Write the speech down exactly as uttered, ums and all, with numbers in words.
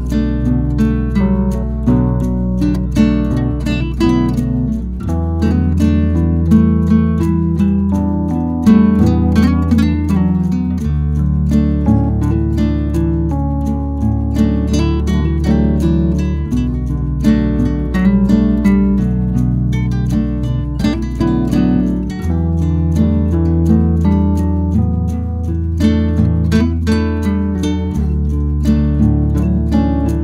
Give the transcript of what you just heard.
(no speech)